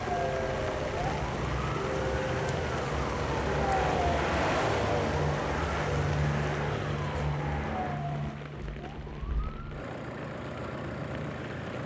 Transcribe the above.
(no speech)